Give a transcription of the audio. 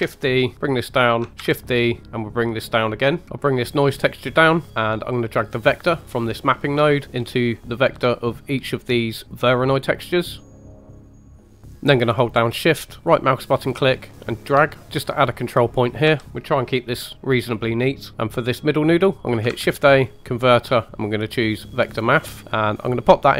Shift D, bring this down, Shift D, and we'll bring this down again. I'll bring this noise texture down, and I'm going to drag the vector from this mapping node into the vector of each of these Voronoi textures. Then going to hold down Shift, right mouse button click and drag just to add a control point here. We'll try and keep this reasonably neat. And for this middle noodle, I'm going to hit Shift A, Converter, and I'm going to choose Vector Math. And I'm going to pop that